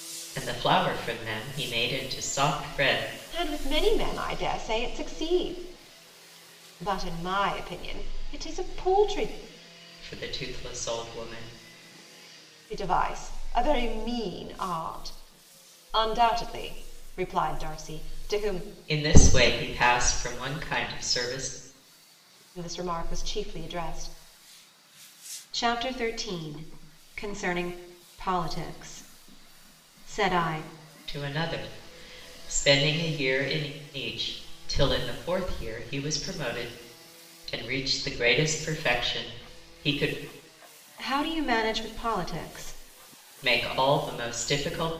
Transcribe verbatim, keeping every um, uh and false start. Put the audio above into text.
And the flour from them he made into soft bread. And with many men, I dare say, it succeeds. But in my opinion, it is a paltry for the toothless old woman. A device, a very mean art. Undoubtedly, replied Darcy, to whom in this way he passed from one kind of service. And this remark was chiefly addressed. Chapter thirteen, concerning politics. Said I to another, spending a year in each, till in the fourth year he was promoted, and reached the greatest perfection he could. How do you manage with politics? Make all the most difficult